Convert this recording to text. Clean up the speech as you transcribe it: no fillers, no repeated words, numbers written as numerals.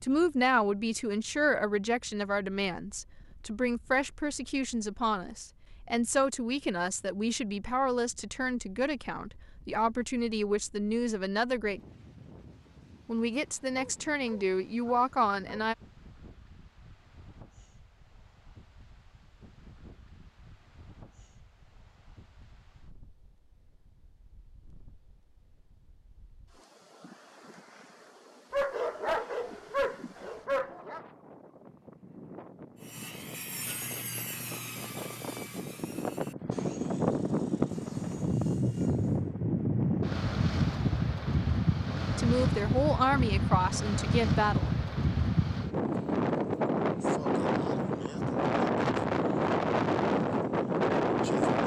To move now would be to ensure a rejection of our demands, to bring fresh persecutions upon us, and so to weaken us that we should be powerless to turn to good account the opportunity which the news of another great... When we get to the next turning, you walk on, and I... to move their whole army across and to give battle.